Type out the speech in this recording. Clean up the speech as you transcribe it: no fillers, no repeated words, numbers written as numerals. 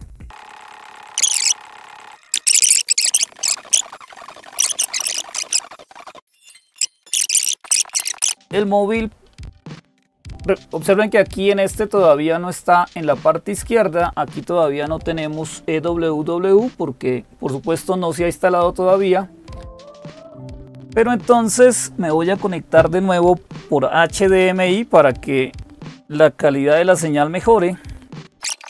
El móvil, observen que aquí en este todavía no está en la parte izquierda, aquí todavía no tenemos www porque por supuesto no se ha instalado todavía. Pero entonces me voy a conectar de nuevo por HDMI para que la calidad de la señal mejore.